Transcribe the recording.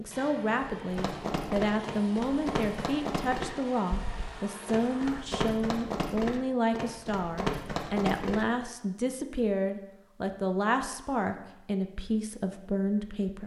so rapidly that at the moment their feet touched the rock, the sun shone only like a star, and at last disappeared like the last spark in a piece of burned paper.